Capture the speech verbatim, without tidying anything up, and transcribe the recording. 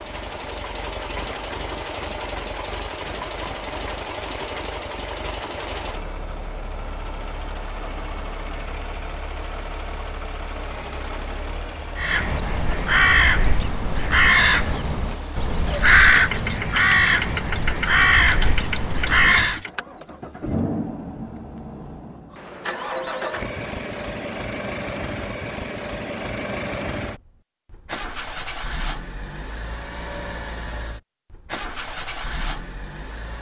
(no speech)